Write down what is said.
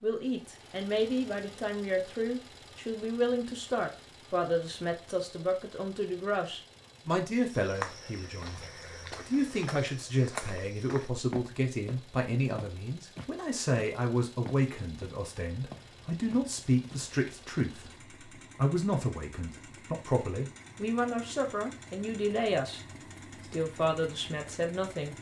We'll eat, and maybe by the time we are through, she'll be willing to start. Father De Smet tossed the bucket onto the grass. My dear fellow, he rejoined, do you think I should suggest paying if it were possible to get in by any other means? When I say I was awakened at Ostend, I do not speak the strict truth. I was not awakened, not properly. We want our supper, and you delay us. Still Father De Smet said nothing.